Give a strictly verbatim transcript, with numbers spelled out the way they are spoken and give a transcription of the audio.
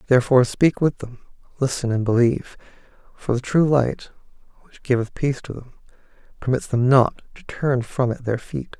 Therefore speak with them, listen and believe, for the true light, which giveth peace to them, permits them not to turn from it their feet.